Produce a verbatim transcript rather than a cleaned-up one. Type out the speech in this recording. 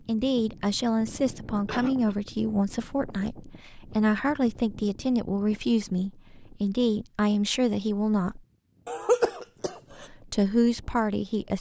Indeed, I shall insist upon coming over to you once a fortnight, and I hardly think the attendant will refuse me. Indeed, I am sure that he will not." To whose party he